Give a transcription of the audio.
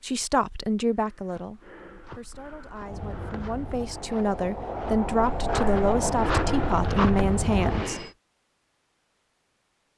She stopped and drew back a little. Her startled eyes went from one face to another, then dropped to the Lowestoft teapot in the man's hands.